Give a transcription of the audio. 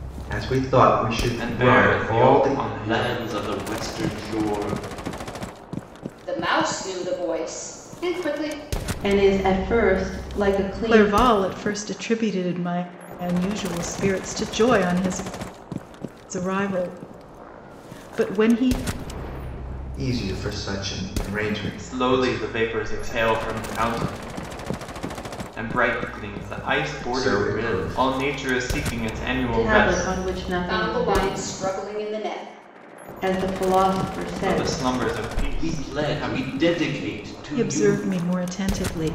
As we thought we should run all the on lands of the western shore. The mouse knew the voice, and quickly, and is at first like a clean. Clerval at first attributed my unusual spirits to joy on his arrival, but when he easier for such an arrangement. Slowly the vapors exhale from the mountain, and bright gleams the ice-bordered rim. All nature is seeking its annual rest. On which found the lion struggling in the net. As the philosopher said, the slumbers of peace we dedicate to you. He observed me more attentively.